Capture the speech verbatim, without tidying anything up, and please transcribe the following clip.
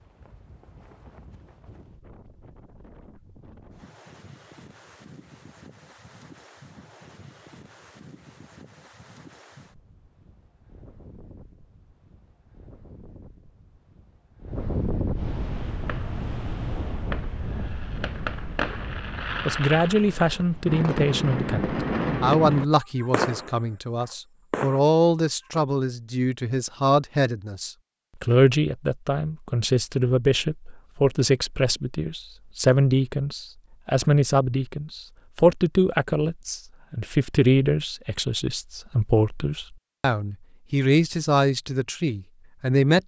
was gradually fashioned to the imitation of the cat. How unlucky was his coming to us, for all this trouble is due to his hard-headedness. Clergy at that time consisted of a bishop, forty-six presbyters, seven deacons, as many subdeacons, forty-two acolytes, and fifty readers, exorcists, and porters. Down, he raised his eyes to the tree, and they met